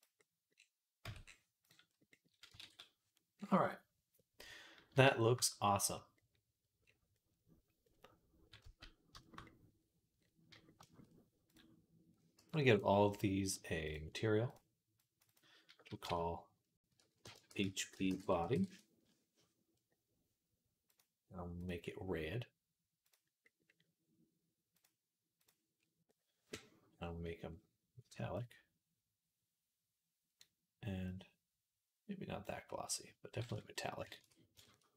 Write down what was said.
All right. That looks awesome. I'm going to give all of these a material, which we'll call HP body. I'll make it red. I'll make them metallic. And maybe not that glossy, but definitely metallic.